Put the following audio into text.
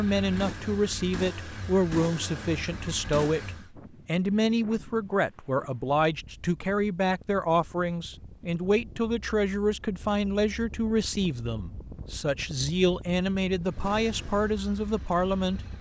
men enough to receive it, or room sufficient to stow it; and many with regret were obliged to carry back their offerings, and wait till the treasurers could find leisure to receive them: such zeal animated the pious partisans of the parliament,